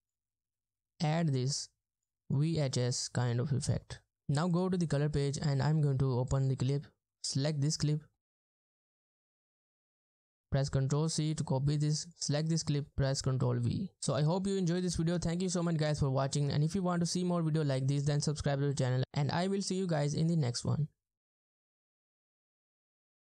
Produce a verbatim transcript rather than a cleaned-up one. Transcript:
add this V H S kind of effect. Now go to the color page and I'm going to open the clip. Select this clip. Press control C to copy this. Select this clip, press control V. So I hope you enjoyed this video. Thank you so much guys for watching, and if you want to see more video like this, then subscribe to the channel, and I will see you guys in the next one.